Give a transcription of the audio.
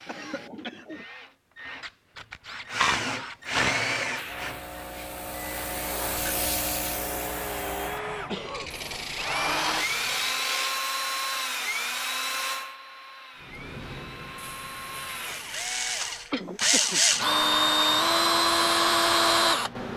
(no speech)